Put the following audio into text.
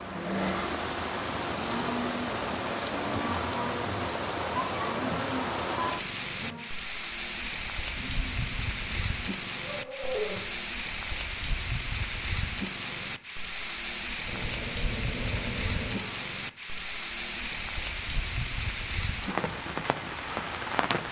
(no speech)